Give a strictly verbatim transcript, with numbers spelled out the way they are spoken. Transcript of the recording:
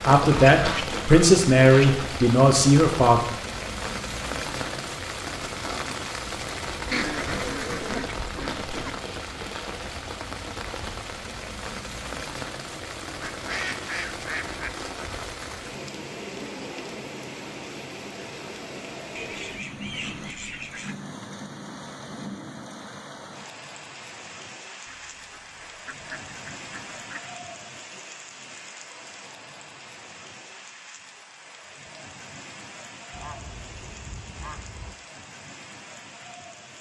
After that, Princess Mary did not see her father.